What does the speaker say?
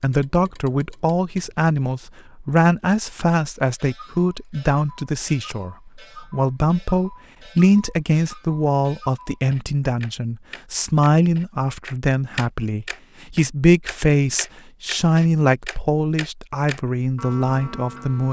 and the doctor with all his animals ran as fast as they could down to the seashore, while Bumpo leaned against the wall of the empty dungeon, smiling after them happily, his big face shining like polished ivory in the light of the moon.